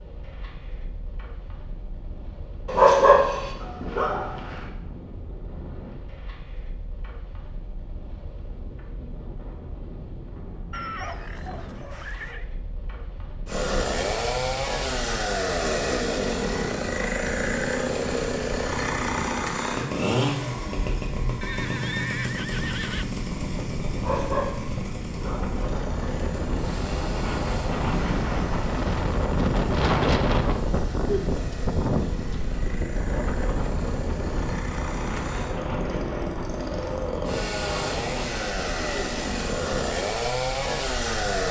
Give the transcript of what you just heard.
(no speech)